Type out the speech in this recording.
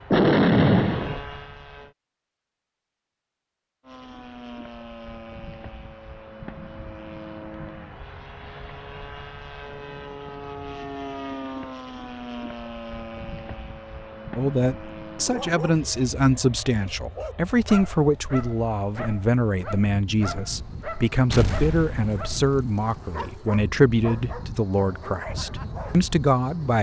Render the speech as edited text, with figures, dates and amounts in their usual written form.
All that. Such evidence is unsubstantial. Everything for which we love and venerate the man Jesus becomes a bitter and absurd mockery when attributed to the Lord Christ. Claims to God by